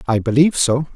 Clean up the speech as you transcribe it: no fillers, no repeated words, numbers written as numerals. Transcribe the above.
I believe so.